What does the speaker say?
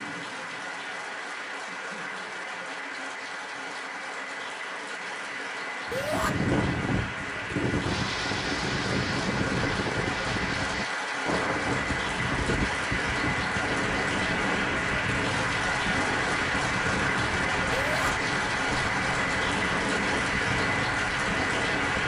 (no speech)